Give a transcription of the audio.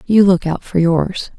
You look out for yours.